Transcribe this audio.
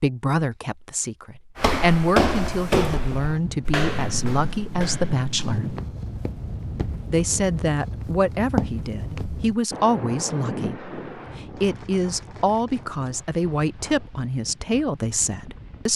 Big Brother kept the secret and worked until he had learned to be as lucky as the Bachelor. They said that whatever he did, he was always lucky. It is all because of a white tip on his tail, they said.